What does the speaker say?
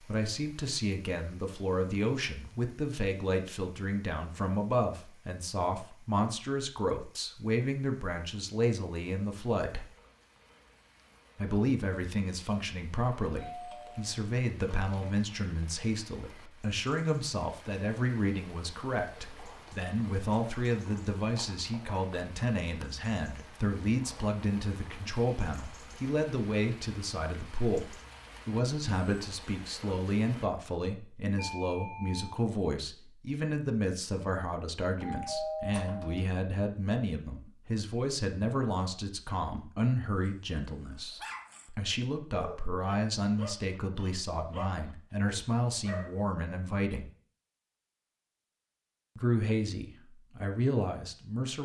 but I seemed to see again the floor of the ocean, with the vague light filtering down from above, and soft, monstrous growths waving their branches lazily in the flood. I believe everything is functioning properly. He surveyed the panel of instruments hastily, assuring himself that every reading was correct. Then, with all three of the devices he called antennae in his hand, their leads plugged into the control panel, he led the way to the side of the pool. It was his habit to speak slowly and thoughtfully, in his low, musical voice, even in the midst of our hottest arguments, and we had had many of them. His voice had never lost its calm, unhurried gentleness. As she looked up, her eyes unmistakably sought mine, and her smile seemed warm and inviting. Grew hazy. I realized Mercer